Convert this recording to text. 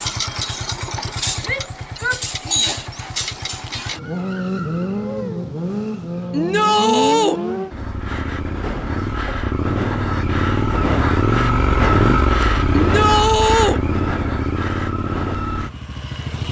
No! No!